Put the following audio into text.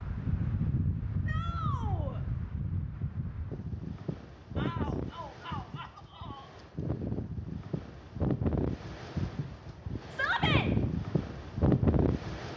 No! Ow, ow, ow, ow, ow. Stop it!